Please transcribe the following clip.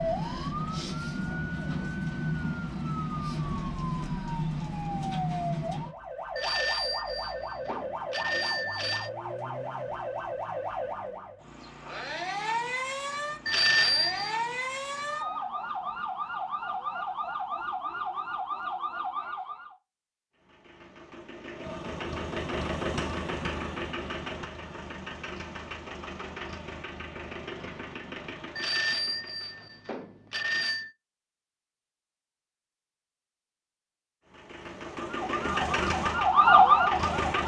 (no speech)